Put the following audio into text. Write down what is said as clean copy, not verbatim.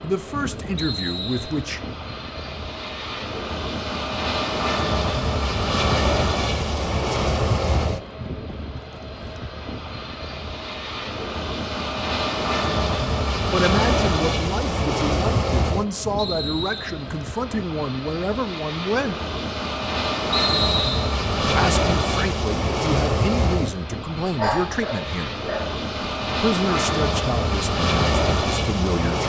The first interview with which But imagine what life would be like if one saw that erection confronting one wherever one went. To ask you frankly if you have any reason to complain of your treatment here. The prisoner stretched out his hands with his familiar